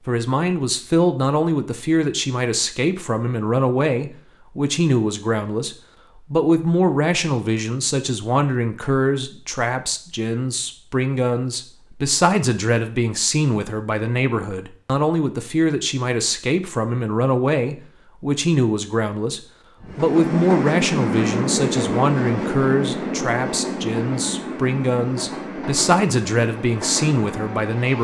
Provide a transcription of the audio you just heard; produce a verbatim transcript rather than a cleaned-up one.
for his mind was filled not only with the fear that she might escape from him and run away, which he knew was groundless, but with more rational visions such as wandering curs, traps, gins, spring guns, besides a dread of being seen with her by the neighborhood. Not only with the fear that she might escape from him and run away, which he knew was groundless, but with more rational visions such as wandering curs, traps, gins, spring guns, besides a dread of being seen with her by the neighborhood.